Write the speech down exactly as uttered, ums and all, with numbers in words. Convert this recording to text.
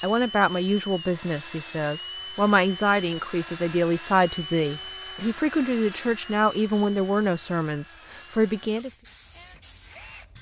I went about my usual business, he says, while my anxiety increased as I daily sighed to thee. He frequented the church now even when there were no sermons, for he began to...